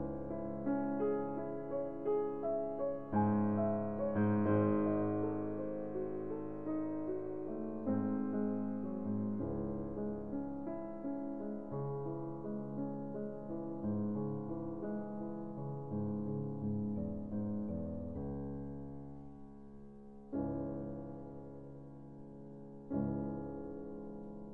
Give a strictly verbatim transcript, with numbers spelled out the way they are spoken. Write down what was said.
(no speech)